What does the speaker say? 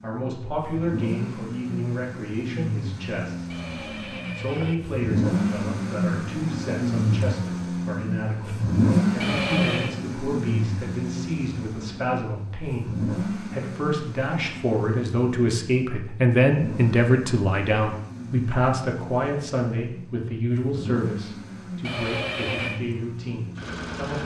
Our most popular game for evening recreation is chess. So many players have developed that our 2 sets of chessmen are inadequate. Every few minutes the poor beast had been seized with a spasm of pain, had first dashed forward as though to escape it, and then endeavored to lie down. We passed a quiet Sunday with the usual service to break the weekday routine. Some of